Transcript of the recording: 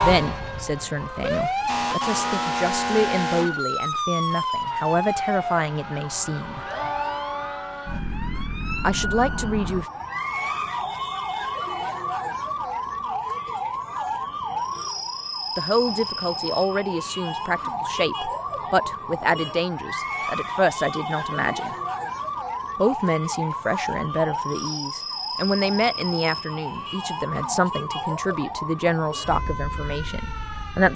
"Then," said Sir Nathaniel, "let us think justly and boldly, and fear nothing, however terrifying it may seem. I should like to read you..." The whole difficulty already assumes practical shape, but with added dangers that at first I did not imagine. Both men seemed fresher and better for the ease, and when they met in the afternoon, each of them had something to contribute to the general stock of information.